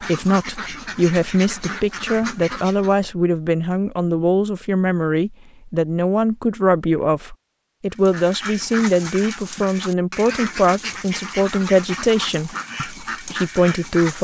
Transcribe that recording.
If not, you have missed the picture that otherwise would have been hung on the walls of your memory that no one could rob you of. It will thus be seen that dew performs an important part in supporting vegetation. She pointed to